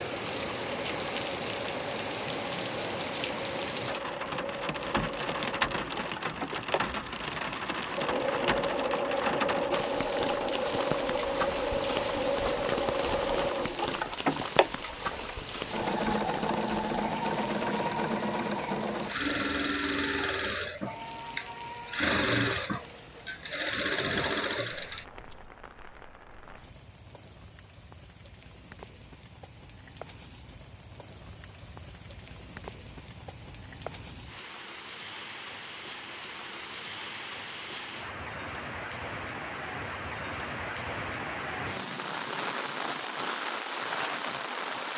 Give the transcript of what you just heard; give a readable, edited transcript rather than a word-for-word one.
(no speech)